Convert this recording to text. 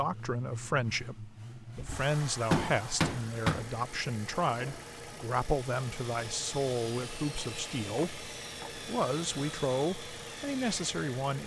doctrine of friendship. The friends thou hast in their adoption tried, grapple them to thy soul with hoops of steel, was, we trow, a necessary one